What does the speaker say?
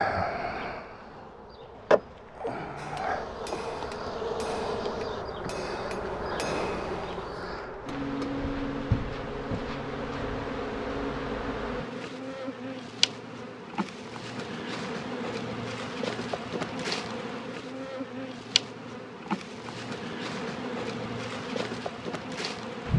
(no speech)